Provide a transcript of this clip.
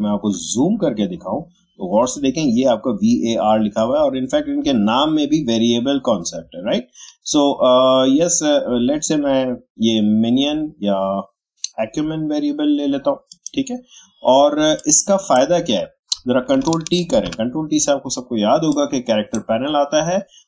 मैं आपको जूम करके दिखाऊं तो गौर से देखें, ये आपका VAR लिखा हुआ है और इनफैक्ट इनके नाम में भी वेरिएबल कॉन्सेप्ट है, right. So yes, let's say मैं ये मिनियन या एक्यूमेन वेरिएबल ले लेता हूं, ठीक है। और इसका फायदा क्या है, जरा कंट्रोल T करें। कंट्रोल T से आपको सबको याद होगा कि कैरेक्टर पैनल आता है